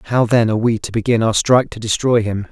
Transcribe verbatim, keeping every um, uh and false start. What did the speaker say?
How then are we to begin our strike to destroy him?